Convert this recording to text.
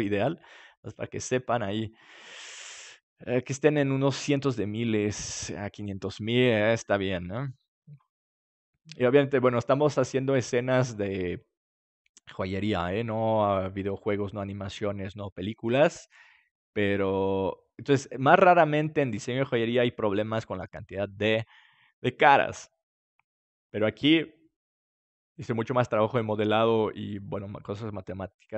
ideal, para que sepan ahí. Que estén en unos cientos de miles a 500,000, está bien, ¿no? Y obviamente, bueno, estamos haciendo escenas de joyería, no videojuegos, no animaciones, no películas, pero entonces más raramente en diseño de joyería hay problemas con la cantidad de caras, pero aquí hice mucho más trabajo de modelado y, bueno, cosas matemáticas.